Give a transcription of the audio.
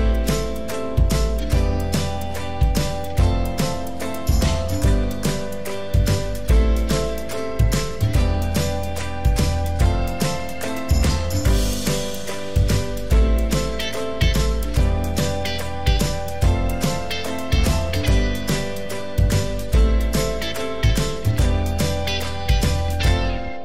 (no speech)